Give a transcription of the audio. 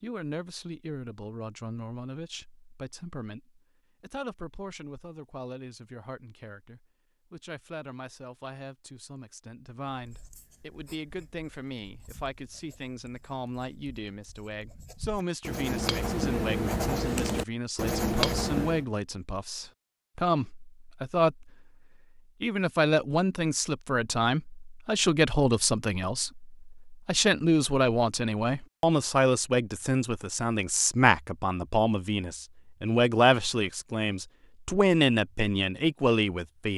You are nervously irritable, Rodron Romanovich, by temperament. It's out of proportion with other qualities of your heart and character, which I flatter myself I have to some extent divined. It would be a good thing for me if I could see things in the calm light you do, Mr. Wegg. So Mr. Venus mixes and Wegg mixes, and Mr. Venus lights and puffs, and Wegg lights and puffs. Come, I thought, even if I let one thing slip for a time, I shall get hold of something else. I shan't lose what I want anyway. The palm of Silas Wegg descends with a sounding smack upon the palm of Venus, and Wegg lavishly exclaims, "Twin in opinion, equally with fear."